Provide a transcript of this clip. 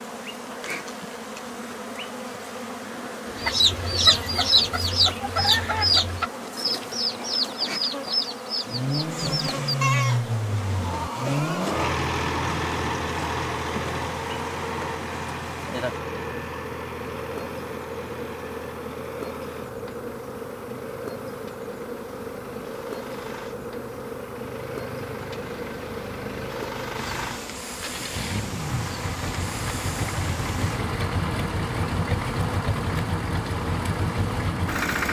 (no speech)